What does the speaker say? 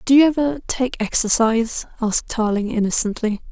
Do you ever take exercise? Asked Tarling innocently.